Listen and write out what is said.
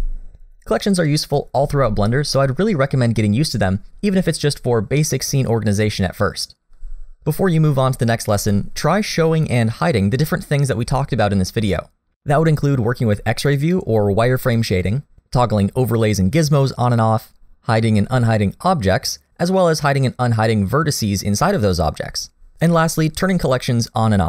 Collections are useful all throughout Blender, so I'd really recommend getting used to them, even if it's just for basic scene organization at first. Before you move on to the next lesson, try showing and hiding the different things that we talked about in this video. That would include working with X-ray view or wireframe shading, toggling overlays and gizmos on and off, hiding and unhiding objects, as well as hiding and unhiding vertices inside of those objects. And lastly, turning collections on and off.